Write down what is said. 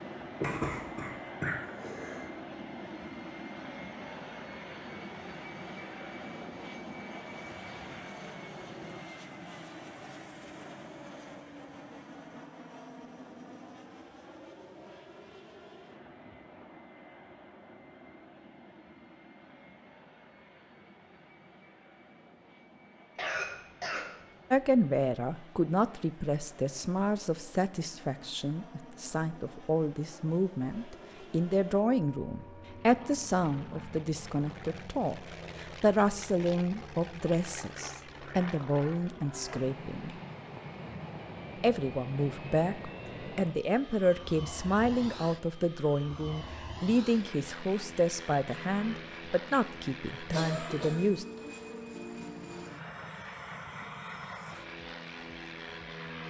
Ergenwera could not repress the smiles of satisfaction at the sight of all this movement in their drawing-room, at the sound of the disconnected talk, the rustling of dresses, and the bowing and scraping. Everyone moved back, and the Emperor came smiling out of the drawing-room, leading his hostess by the hand, but not keeping time to the music.